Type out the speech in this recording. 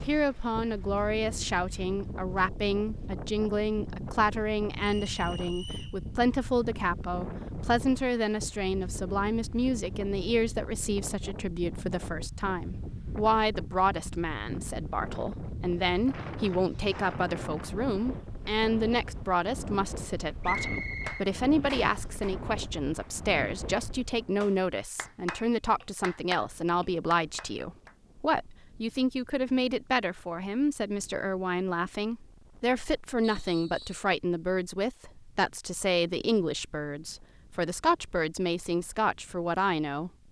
Hereupon a glorious shouting, a rapping, a jingling, a clattering, and a shouting, with plentiful da capo, pleasanter than a strain of sublimest music in the ears that receive such a tribute for the first time. "Why, the broadest man," said Bartle, "and then he won't take up other folks' room, and the next broadest must sit at bottom. But if anybody asks any questions upstairs, just you take no notice, and turn the talk to something else, and I'll be obliged to you." "What? You think you could have made it better for him?" said Mr. Irwine, laughing. "They're fit for nothing but to frighten the birds with. That's to say, the English birds. For the Scotch birds may sing Scotch for what I know.